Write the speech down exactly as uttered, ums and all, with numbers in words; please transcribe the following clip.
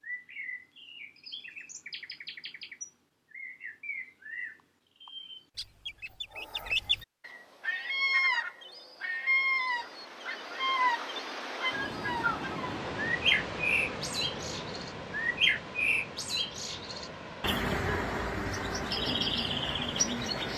(no speech)